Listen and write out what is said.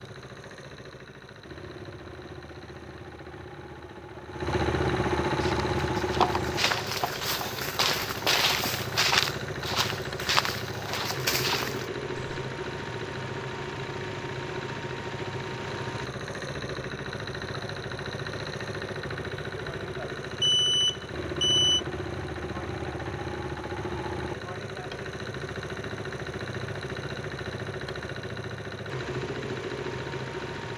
(no speech)